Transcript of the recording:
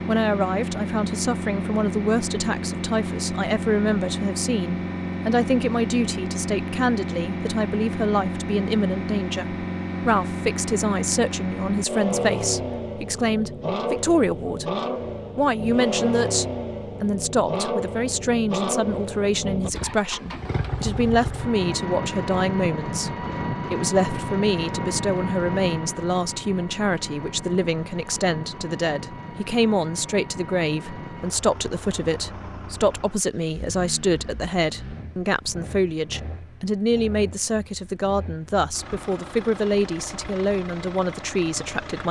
When I arrived, I found her suffering from one of the worst attacks of typhus I ever remember to have seen, and I think it my duty to state candidly that I believe her life to be in imminent danger. Ralph fixed his eyes searchingly on his friend's face, exclaimed, "Victoria Ward? Why, you mentioned that..." and then stopped with a very strange and sudden alteration in his expression. It had been left for me to watch her dying moments. It was left for me to bestow on her remains the last human charity which the living can extend to the dead. He came on straight to the grave, and stopped at the foot of it, stopped opposite me as I stood at the head, in gaps in the foliage, and had nearly made the circuit of the garden thus before the figure of a lady sitting alone under one of the trees attracted my